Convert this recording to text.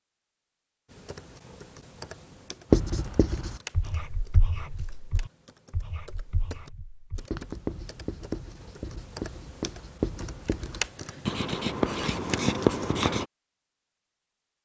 (no speech)